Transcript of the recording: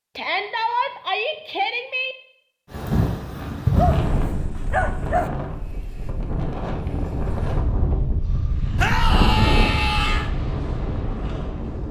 $10? Are you kidding me?